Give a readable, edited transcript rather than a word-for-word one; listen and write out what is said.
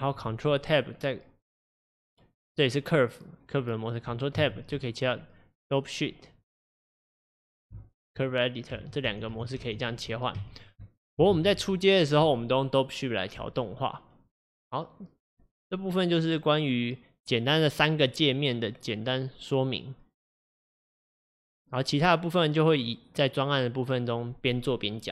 然后 Ctrl Tab 在这里是 Curve 的模式 ，Ctrl Tab 就可以切到 Dope Sheet、Curve Editor 这2个模式可以这样切换。不过我们在初阶的时候，我们都用 Dope Sheet 来调动画。好，这部分就是关于简单的3个界面的简单说明。然后其他的部分就会在专案的部分中边做边讲。